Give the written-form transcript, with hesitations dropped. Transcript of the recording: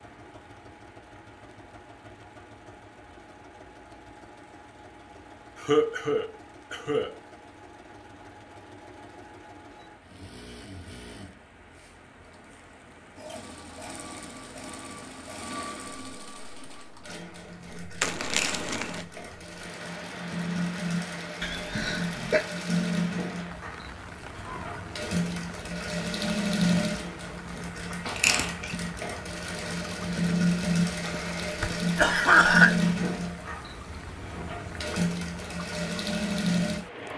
(no speech)